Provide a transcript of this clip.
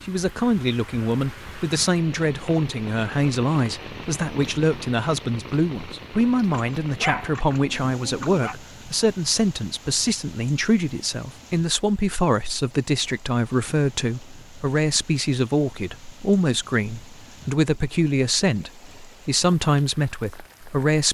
She was a kindly-looking woman, with the same dread haunting her hazel eyes as that which lurked in her husband's blue ones. But in my mind and the chapter upon which I was at work, a certain sentence persistently intruded itself. In the swampy forests of the district I have referred to, a rare species of orchid, almost green, and with a peculiar scent, is sometimes met with. A rare